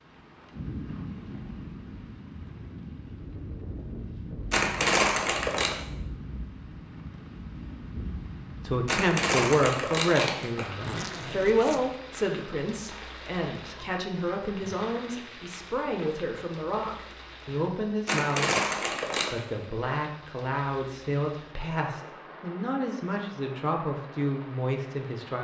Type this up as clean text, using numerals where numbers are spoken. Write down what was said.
to attempt the work of rescue. Very well, said the prince, and, catching her up in his arms, he sprang with her from the rock. He opened his mouth, but the black cloud sailed past, and not as much as a drop of dew moistened his dry